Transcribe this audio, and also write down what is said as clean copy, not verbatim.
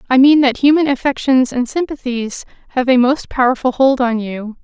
I mean that human affections and sympathies have a most powerful hold on you.